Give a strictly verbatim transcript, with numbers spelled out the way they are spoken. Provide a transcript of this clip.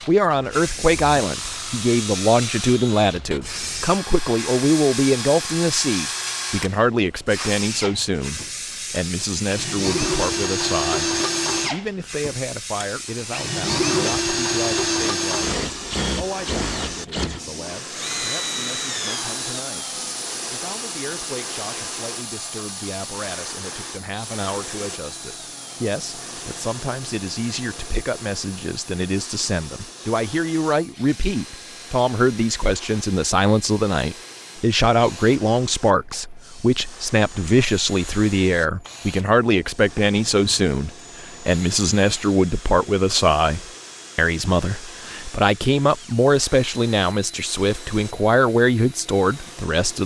We are on Earthquake Island. He gave the longitude and latitude. Come quickly or we will be engulfed in the sea. We can hardly expect any so soon. And Missus Nestor would depart with a sigh. Even if they have had a fire, it is out now. We'll not be glad to stay dry. Oh, I don't mind it, answered the lad. Perhaps the message may come tonight. They found that the earthquake shock had slightly disturbed the apparatus, and it took them half an hour to adjust it. Yes, but sometimes it is easier to pick up messages than it is to send them. Do I hear you right? Repeat. Tom heard these questions in the silence of the night. It shot out great long sparks, which snapped viciously through the air. We can hardly expect any so soon. And Missus Nestor would depart with a sigh. Mary's mother. But I came up more especially now, Mister Swift, to inquire where you had stored the rest of